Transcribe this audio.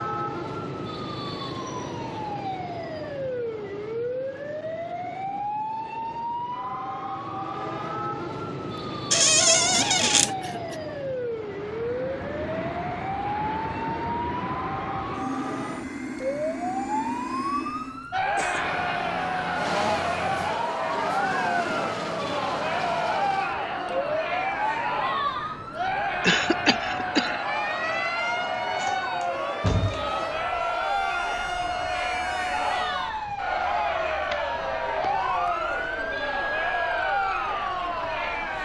(no speech)